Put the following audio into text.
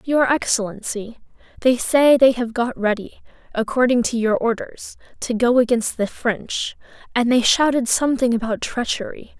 Your Excellency, they say they have got ready, according to your orders, to go against the French, and they shouted something about treachery.